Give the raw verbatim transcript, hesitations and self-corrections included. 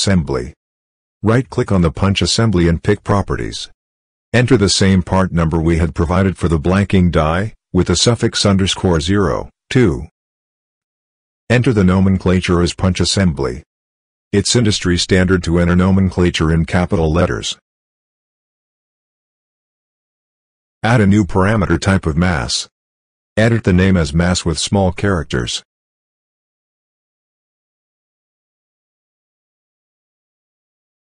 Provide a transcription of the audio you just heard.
Assembly. Right-click on the punch assembly and pick Properties. Enter the same part number we had provided for the blanking die, with the suffix underscore zero, two. Enter the nomenclature as punch assembly. It's industry standard to enter nomenclature in capital letters. Add a new parameter type of mass. Edit the name as mass with small characters.